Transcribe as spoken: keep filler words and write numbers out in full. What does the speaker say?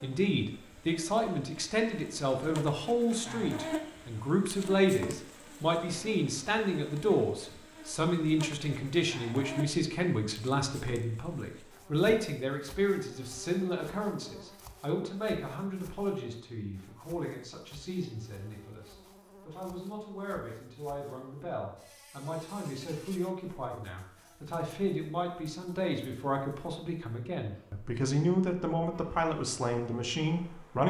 Indeed, the excitement extended itself over the whole street, and groups of ladies might be seen standing at the doors, some in the interesting condition in which Missus Kenwigs had last appeared in public, relating their experiences of similar occurrences. I ought to make a hundred apologies to you for calling at such a season, said Nicholas, but I was not aware of it until I had rung the bell, and my time is so fully occupied now that I feared it might be some days before I could possibly come again. Because he knew that the moment the pilot was slain, the machine, running